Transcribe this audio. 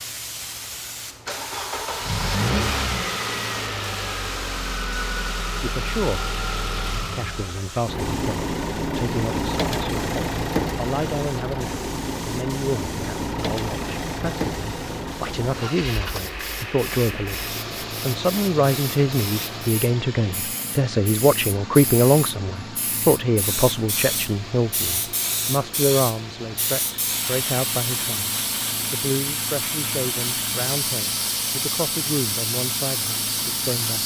For sure, cash goes in faster than taking up the space. I'll lie down and have a look, and then you won't be happy all night. That's it. Quite enough it is, I think, he thought joyfully, and suddenly rising to his knees, he again took aim. Daresay he's watching or creeping along somewhere, thought he of a possible Chechen hill view. Muscular arms lay stretched straight out by his side, the blue, freshly shaven, round head, with the crosses wound on one side of him, was thrown back